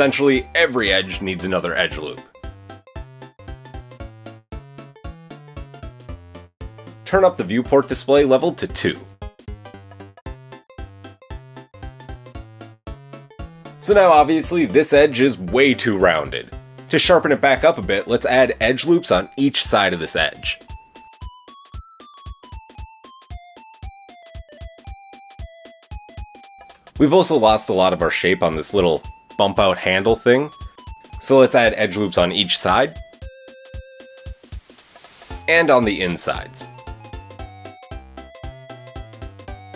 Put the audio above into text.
Essentially, every edge needs another edge loop. Turn up the viewport display level to 2. So now obviously this edge is way too rounded. To sharpen it back up a bit, let's add edge loops on each side of this edge. We've also lost a lot of our shape on this little bump out handle thing, so let's add edge loops on each side and on the insides.